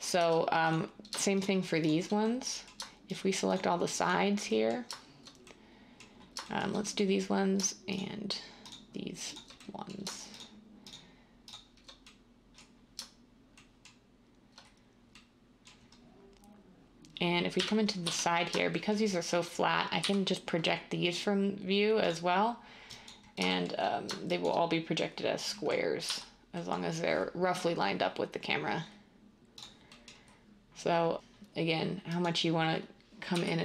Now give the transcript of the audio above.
So same thing for these ones. If we select all the sides here, let's do these ones and these ones. And if we come into the side here, because these are so flat, I can just project these from view as well. And they will all be projected as squares, as long as they're roughly lined up with the camera. So again, how much you want to come in